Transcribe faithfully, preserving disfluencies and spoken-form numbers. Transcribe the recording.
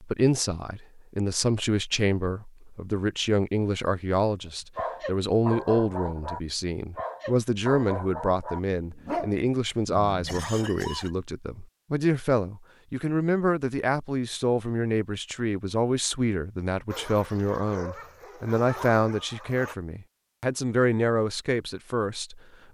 But inside, in the sumptuous chamber of the rich young English archaeologist, there was only old Rome to be seen. It was the German who had brought them in, and the Englishman's eyes were hungry as he looked at them. "My dear fellow, you can remember that the apple you stole from your neighbor's tree was always sweeter than that which fell from your own, and then I found that she cared for me. I had some very narrow escapes at first,